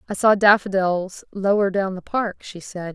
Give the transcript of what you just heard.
I saw daffodils lower down the park, she said.